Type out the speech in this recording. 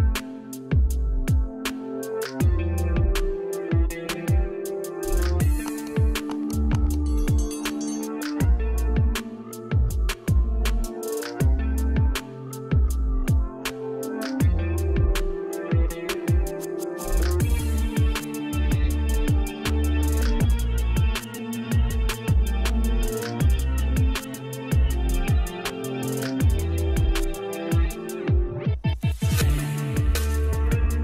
(no speech)